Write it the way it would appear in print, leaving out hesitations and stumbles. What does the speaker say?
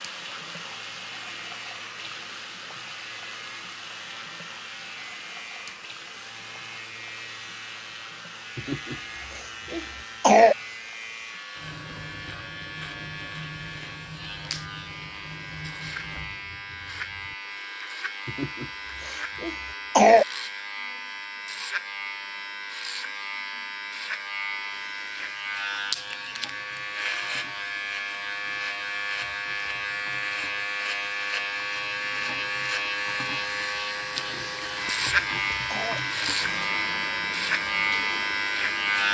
(no speech)